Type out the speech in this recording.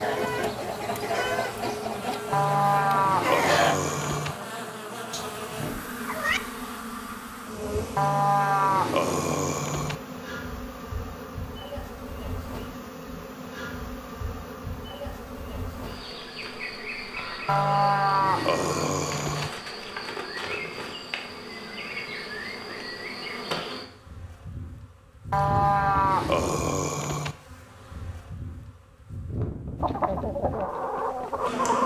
(no speech)